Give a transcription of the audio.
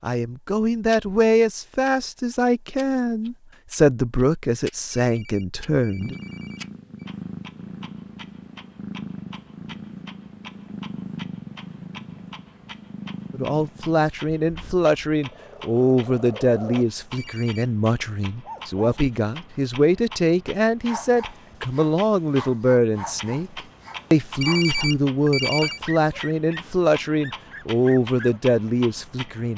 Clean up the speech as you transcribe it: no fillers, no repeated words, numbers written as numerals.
"I am going that way as fast as I can," said the brook as it sank and turned. But all flattering and fluttering over the dead leaves, flickering and muttering. So up he got, his way to take, and he said, "Come along, little bird and snake." They flew through the wood, all flattering and fluttering over the dead leaves, flickering